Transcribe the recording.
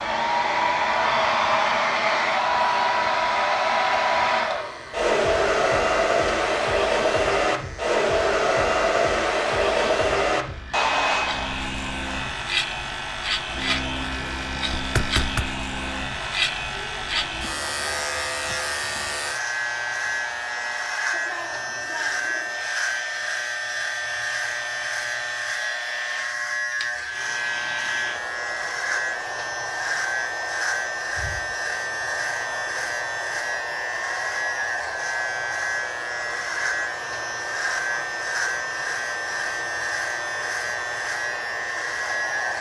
(no speech)